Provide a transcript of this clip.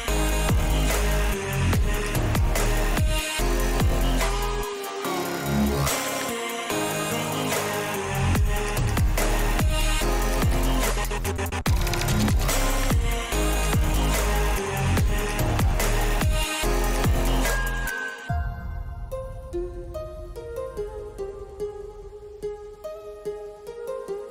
(no speech)